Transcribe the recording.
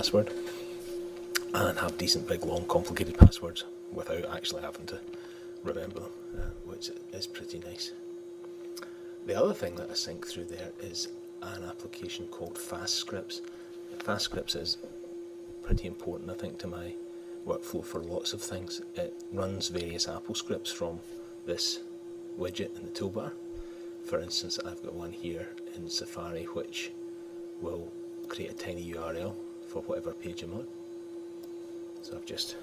password and have decent, big, long, complicated passwords without actually having to remember them, which is pretty nice. The other thing that I sync through there is an application called FastScripts. FastScripts is pretty important, I think, to my workflow for lots of things. It runs various Apple scripts from this widget in the toolbar. For instance, I've got one here in Safari which will create a tiny URL for whatever page I'm on. So I've just